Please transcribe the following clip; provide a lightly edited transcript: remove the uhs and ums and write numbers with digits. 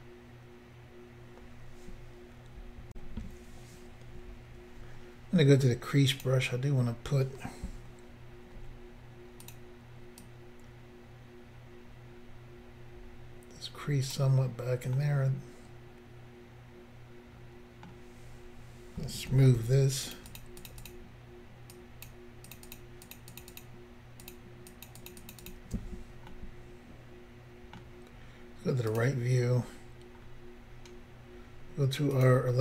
I'm going to go to the crease brush. I do want to put this crease somewhat back in there. Let's smooth this. Go to the right view. Go to our